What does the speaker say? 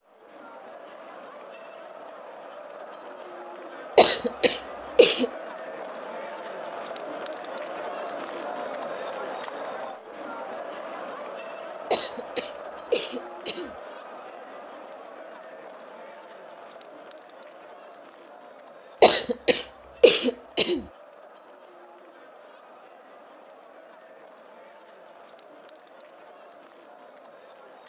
(no speech)